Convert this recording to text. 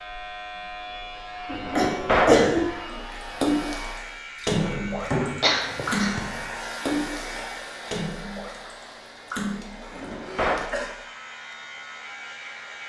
(no speech)